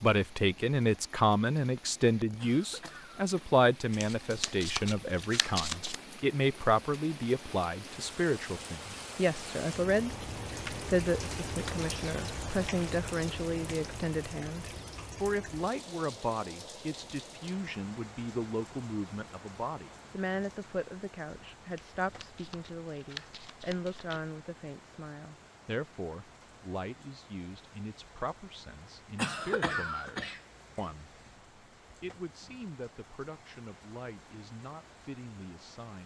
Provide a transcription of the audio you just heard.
but if taken in its common and extended use, as applied to manifestation of every kind, it may properly be applied to spiritual things. Yes, Sir Ethelred, said the Assistant Commissioner, pressing deferentially the extended hand. For if light were a body, its diffusion would be the local movement of a body. The man at the foot of the couch had stopped speaking to the lady, and looked on with a faint smile. Therefore, light is used in its proper sense in spiritual matters. 1. It would seem that the production of light is not fittingly assigned